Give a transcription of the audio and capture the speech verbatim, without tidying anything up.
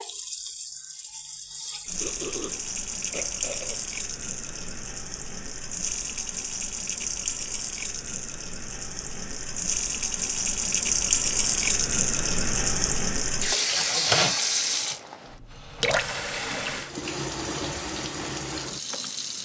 (no speech)